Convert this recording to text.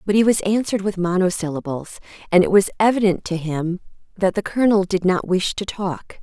but he was answered with monosyllables, and it was evident to him that the colonel did not wish to talk.